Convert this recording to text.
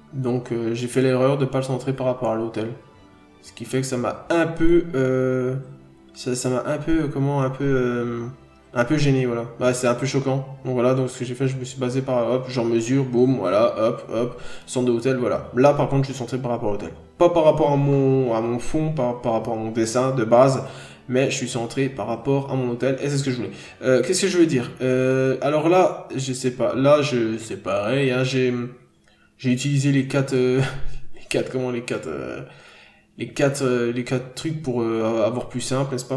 Donc j'ai fait l'erreur de ne pas le centrer par rapport à l'hôtel. Ce qui fait que ça m'a un peu... ça m'a un peu... Comment? Un peu gêné, voilà. Bah, c'est un peu choquant. Donc voilà, donc ce que j'ai fait, je me suis basé par... Hop, j'en mesure, boum, voilà, hop, centre de hôtel, voilà. Là, par contre, je suis centré par rapport à l'hôtel. Pas par rapport à mon fond, par rapport à mon dessin de base, mais je suis centré par rapport à mon hôtel, et c'est ce que je voulais. Qu'est-ce que je veux dire? Alors là, je sais pas. Là, c'est pareil, hein, j'ai utilisé les quatre trucs pour avoir plus simple, n'est-ce pas?